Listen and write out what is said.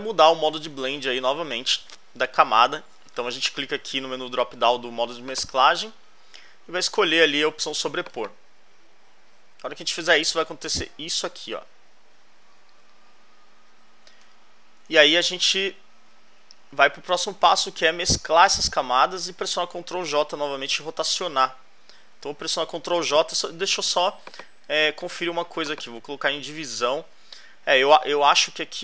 mudar o modo de blend aí novamente da camada. Então a gente clica aqui no menu drop down do modo de mesclagem e vai escolher ali a opção sobrepor. Na hora que a gente fizer isso, vai acontecer isso aqui, ó. E aí a gente vai para o próximo passo, que é mesclar essas camadas e pressionar Ctrl J novamente e rotacionar. Então vou pressionar Ctrl J, deixa eu só conferir uma coisa aqui, vou colocar em divisão. Eu acho que aqui